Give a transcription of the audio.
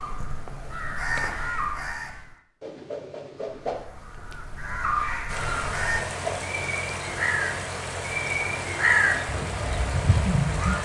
(no speech)